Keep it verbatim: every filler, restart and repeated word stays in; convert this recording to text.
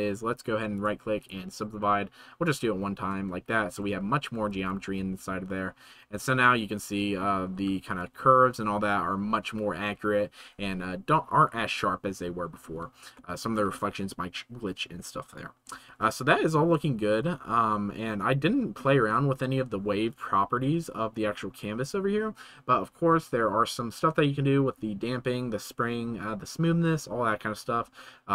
is let's go ahead and right click and subdivide. We'll just do it one time like that, so we have much more geometry inside of there. And so now you can see uh, the kind of curves and all that are much more accurate and uh, don't aren't as sharp as they were before. Uh, some of the reflections might glitch and stuff there. Uh, so that is all looking good. Um, and I didn't play around with any of the wave properties of the actual canvas over here, but of course there are some stuff that you can do with the damping, the spraying, uh, the smoothness, all that kind of stuff. Uh,